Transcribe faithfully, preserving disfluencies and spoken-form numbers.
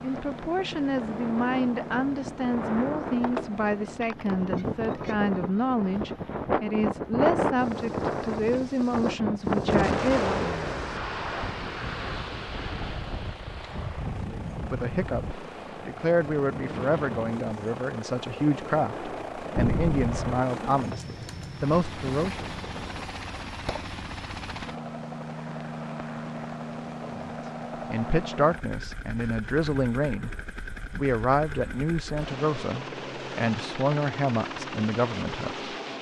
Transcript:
In proportion as the mind understands more things by the second and third kind of knowledge, it is less subject to those emotions which are evil. With a hiccup, declared we would be forever going down the river in such a huge craft, and the Indian smiled ominously, the most ferocious. In pitch darkness and in a drizzling rain, we arrived at New Santa Rosa and swung our hammocks in the government house.